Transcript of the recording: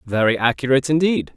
Very accurate indeed.